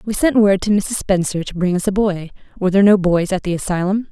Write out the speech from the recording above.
We sent word to Mrs. Spencer to bring us a boy. Were there no boys at the asylum?